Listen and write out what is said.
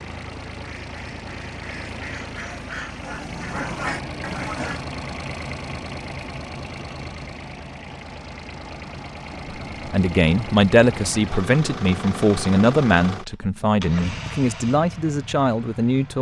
And again, my delicacy prevented me from forcing another man to confide in me. Looking as delighted as a child with a new toy.